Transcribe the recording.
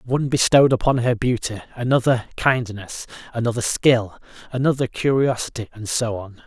One bestowed upon her beauty, another kindness, another skill, another curiosity, and so on.